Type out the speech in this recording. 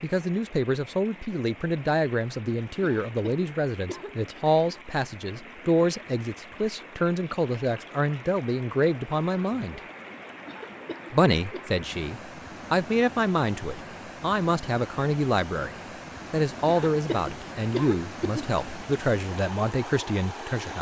because the newspapers have so repeatedly printed diagrams of the interior of the lady's residence, and its halls, passages, doors, exits, twists, turns, and cul-de-sacs are indelibly engraved upon my mind. "Bunny," said she, "I've made up my mind to it. I must have a Carnegie library. That is all there is about it, and you must help the treasures of that Monte Cristian treasure house."